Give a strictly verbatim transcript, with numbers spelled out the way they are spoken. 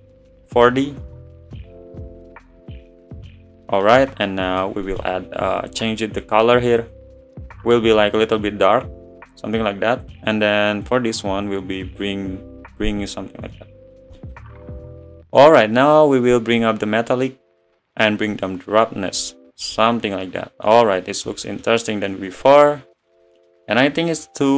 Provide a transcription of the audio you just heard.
forty. All right, and now we will add uh, change it the color here will be like a little bit dark, something like that. And then for this one we'll be bring bring something like that. All right, now we will bring up the metallic and bring down the roughness, something like that. All right, this looks interesting than before, and I think it's too